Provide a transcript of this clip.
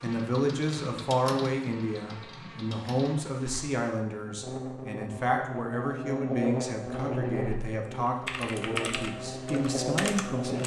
In the villages of faraway India, in the homes of the Sea Islanders, and in fact wherever human beings have congregated, they have talked of a world peace.